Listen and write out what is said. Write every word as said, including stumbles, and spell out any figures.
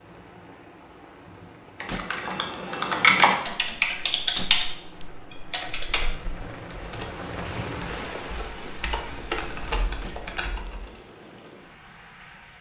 (no speech)